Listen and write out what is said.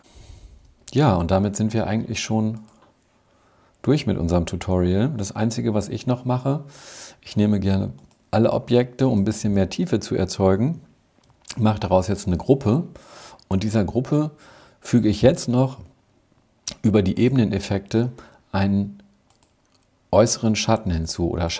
Ja, und damit sind wir eigentlich schon durch mit unserem Tutorial. Das Einzige, was ich noch mache, ich nehme gerne alle Objekte, um ein bisschen mehr Tiefe zu erzeugen, mache daraus jetzt eine Gruppe und dieser Gruppe füge ich jetzt noch über die Ebeneneffekte einen äußeren Schatten hinzu oder